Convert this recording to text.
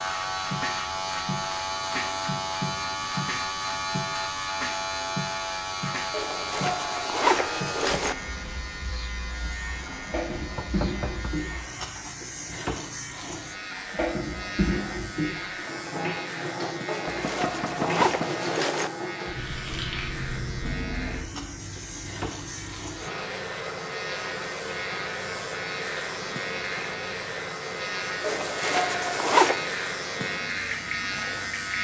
(no speech)